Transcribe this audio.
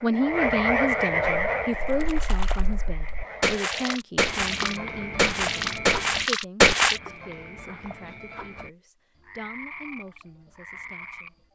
When he regained his dungeon, he threw himself on his bed, with a turnkey telling him what evening visit, sitting with fixed gaze and contracted features, dumb and motionless as a statue.